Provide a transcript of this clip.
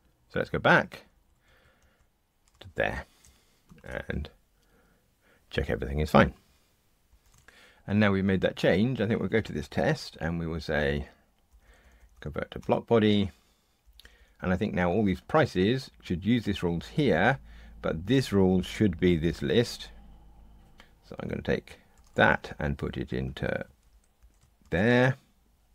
So let's go back to there and check everything is fine. And now we've made that change, I think we'll go to this test and we will say convert to block body. And I think now all these prices should use this rules here, but this rule should be this list. So I'm going to take that and put it into there.